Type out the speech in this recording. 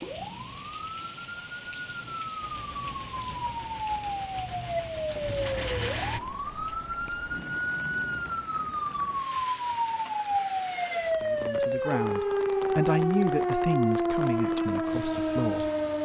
Onto the ground, and I knew that the thing was coming at me across the floor.